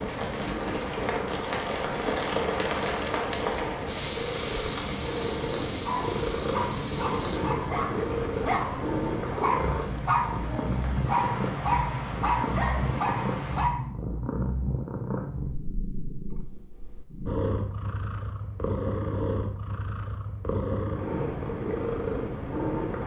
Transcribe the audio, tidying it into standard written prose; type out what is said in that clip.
(no speech)